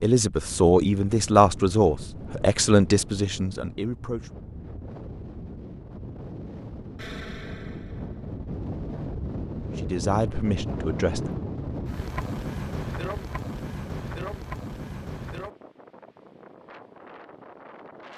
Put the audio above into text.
Elizabeth saw even this last resource, her excellent dispositions and irreproachable. She desired permission to address them.